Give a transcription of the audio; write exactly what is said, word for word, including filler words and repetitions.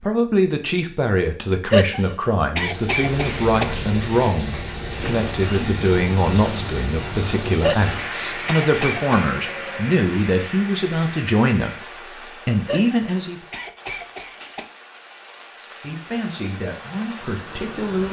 Probably the chief barrier to the commission of crime is the feeling of right and wrong, connected with the doing or not doing of particular acts. One of the performers knew that he was about to join them, and even as he, he fancied that one particular